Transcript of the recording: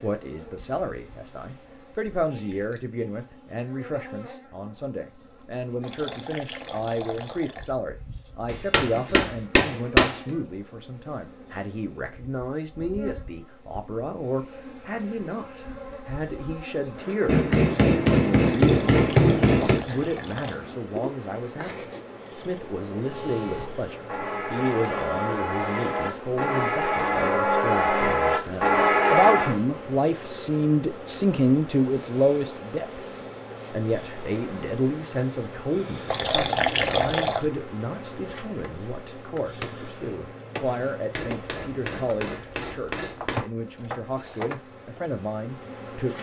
What is the salary? Asked I. £30 a year to begin with, and refreshments on Sunday. And when the turkey finished, I will increase the salary. I accepted the offer, and things went on smoothly for some time. Had he recognized me at the opera, or had he not? Had he shed tears? What would it matter so long as I was happy? Smith was listening with pleasure. He was on his knees, holding the bucket of extract in his hand. About him, life seemed sinking to its lowest depths. And yet a deadly sense of coldness oppressed me. I could not determine what course to pursue. Choir at St. Peter's College Church, in which Mr. Hawkesgood, a friend of mine, took